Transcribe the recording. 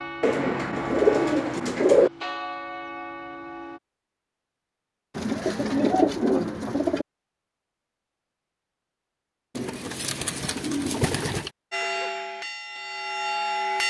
(no speech)